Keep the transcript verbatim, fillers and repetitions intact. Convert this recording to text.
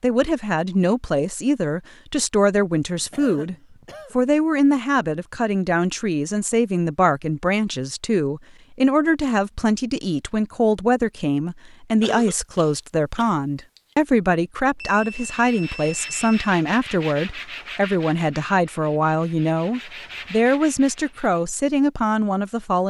They would have had no place, either, to store their winter's food, for they were in the habit of cutting down trees and saving the bark and branches, too, in order to have plenty to eat when cold weather came and the ice closed their pond. Everybody crept out of his hiding place some time afterward. Everyone had to hide for a while, you know. There was Mister Crow sitting upon one of the fallen